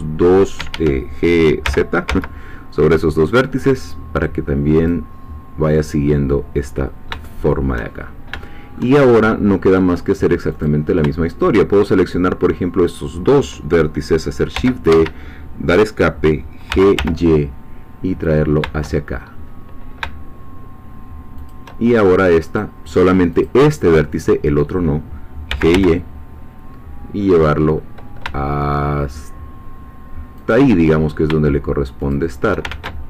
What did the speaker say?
2GZ sobre esos dos vértices para que también vaya siguiendo esta forma de acá. Y ahora no queda más que hacer exactamente la misma historia. Puedo seleccionar, por ejemplo, estos dos vértices, hacer Shift D, dar escape, GY y traerlo hacia acá. Y ahora solamente este vértice, el otro no, GY, y llevarlo hasta ahí, digamos que es donde le corresponde estar.